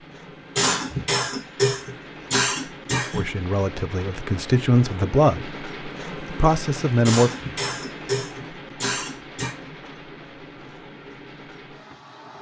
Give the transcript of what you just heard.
portion relatively of the constituents of the blood, the process of metamorphosis.